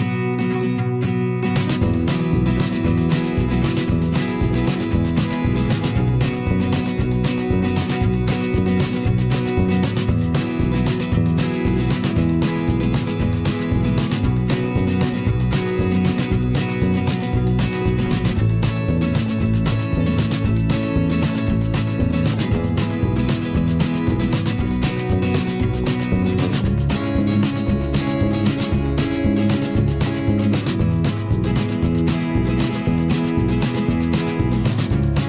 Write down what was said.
(no speech)